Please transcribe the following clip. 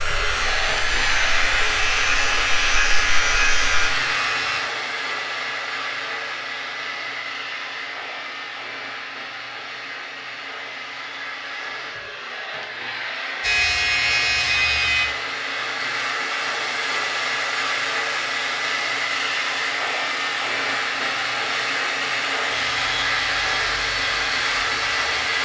(no speech)